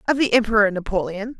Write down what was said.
of the Emperor Napoleon,